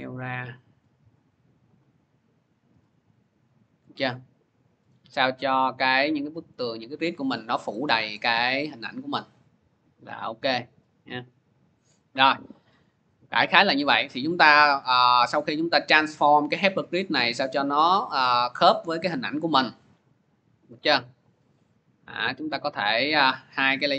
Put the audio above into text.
nêu ra. Chưa? Sao cho những cái bức tường, những cái tiết của mình nó phủ đầy cái hình ảnh của mình là ok nha. Rồi, đại khái là như vậy. Thì chúng ta sau khi chúng ta transform cái hypergrid này sao cho nó khớp với cái hình ảnh của mình, được chưa? Chúng ta có thể hai cái